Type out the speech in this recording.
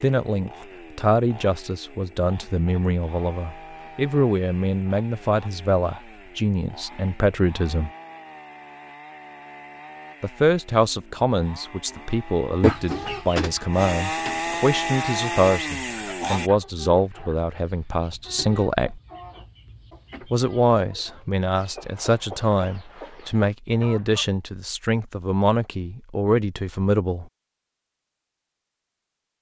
Then at length, tardy justice was done to the memory of Oliver. Everywhere men magnified his valour, genius, and patriotism. The first House of Commons, which the people elected by his command, questioned his authority, and was dissolved without having passed a single act. Was it wise, men asked at such a time, to make any addition to the strength of a monarchy already too formidable?